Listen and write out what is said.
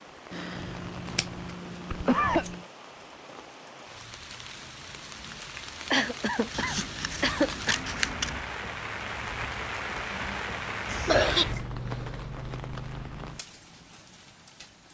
(no speech)